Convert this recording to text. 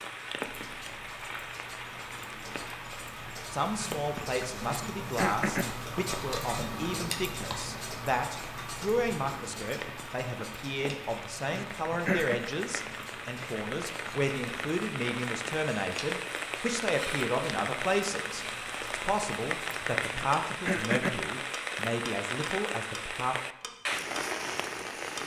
Some small plates of muscovy glass, which were of an even thickness, that, through a microscope, they have appeared of the same colour at their edges and corners where the included medium was terminated, which they appeared of in other places. It's possible that the particle of mercury may be as little as the particle